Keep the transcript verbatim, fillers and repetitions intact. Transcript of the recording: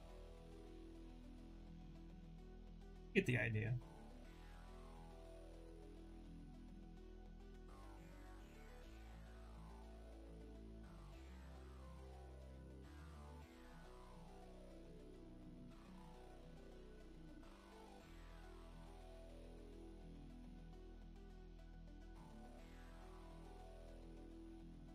Get the idea.